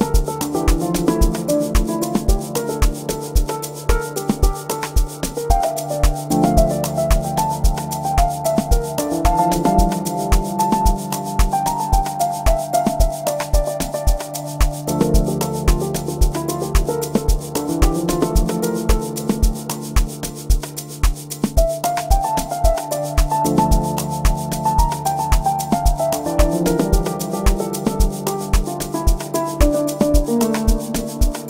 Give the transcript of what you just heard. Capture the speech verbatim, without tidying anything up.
(no speech)